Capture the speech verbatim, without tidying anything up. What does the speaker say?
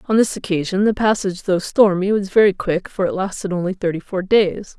On this occasion, the passage, though stormy, was very quick, for it lasted only thirty-four days.